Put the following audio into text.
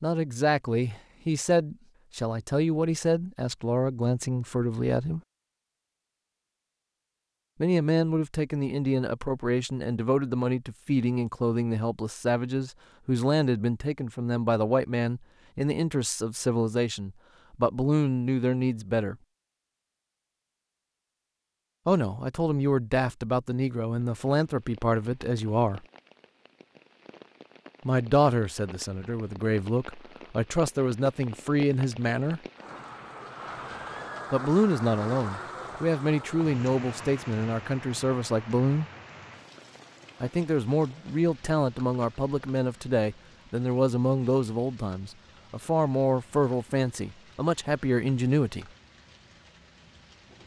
Not exactly. He said... Shall I tell you what he said? Asked Laura, glancing furtively at him. Many a man would have taken the Indian appropriation and devoted the money to feeding and clothing the helpless savages whose land had been taken from them by the white man in the interests of civilization, but Balloon knew their needs better. Oh no, I told him you were daft about the Negro and the philanthropy part of it, as you are. My daughter, said the senator with a grave look, I trust there was nothing free in his manner. But Balloon is not alone. We have many truly noble statesmen in our country's service like Balloon. I think there's more real talent among our public men of today than there was among those of old times, a far more fertile fancy, a much happier ingenuity.